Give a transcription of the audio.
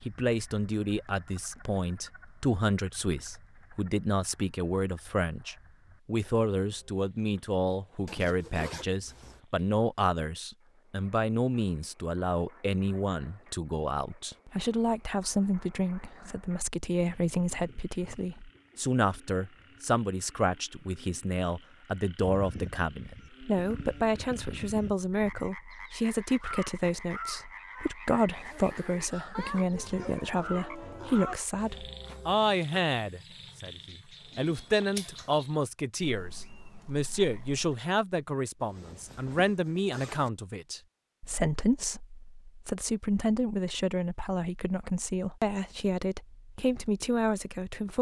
He placed on duty at this point 200 Swiss, who did not speak a word of French, with orders to admit all who carried packages, but no others, and by no means to allow anyone to go out. "I should like to have something to drink," said the musketeer, raising his head piteously. Soon after, somebody scratched with his nail at the door of the cabinet. "No, but by a chance which resembles a miracle, she has a duplicate of those notes." "Good God," thought the grocer, looking earnestly at the traveller. "He looks sad." "I had," said he, "a lieutenant of musketeers. Monsieur, you shall have that correspondence, and render me an account of it." "Sentence?" said the superintendent with a shudder and a pallor he could not conceal. "There," she added, "came to me 2 hours ago to inform